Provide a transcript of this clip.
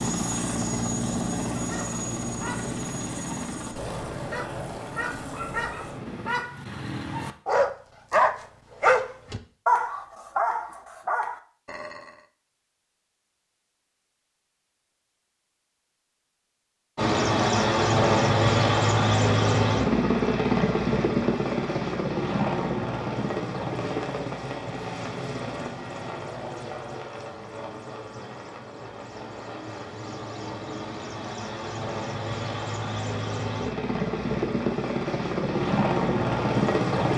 (no speech)